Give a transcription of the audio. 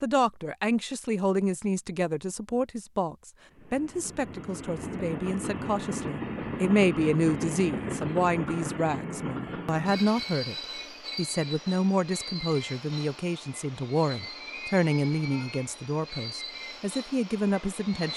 The doctor, anxiously holding his knees together to support his box, bent his spectacles towards the baby and said cautiously, "It may be a new disease, and wind these rags, Mummy." "I had not heard it," he said with no more discomposure than the occasion seemed to warrant, turning and leaning against the doorpost, as if he had given up his intention